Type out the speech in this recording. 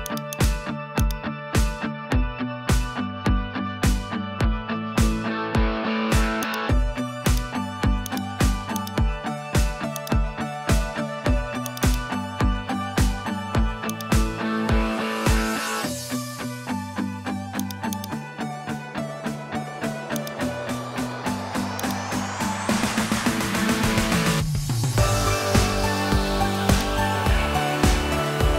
(no speech)